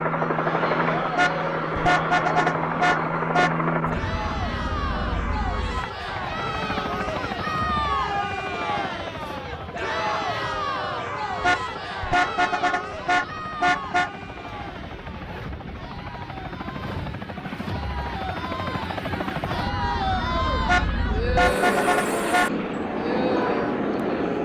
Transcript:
(no speech)